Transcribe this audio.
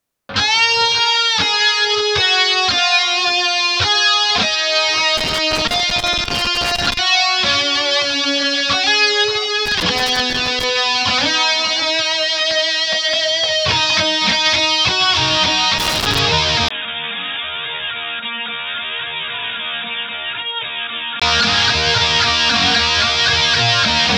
(no speech)